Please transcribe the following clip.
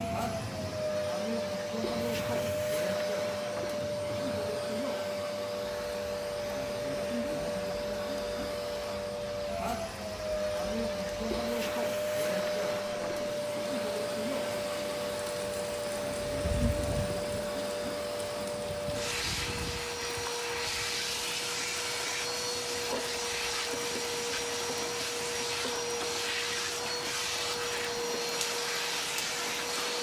(no speech)